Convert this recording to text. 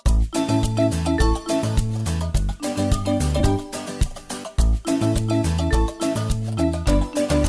(no speech)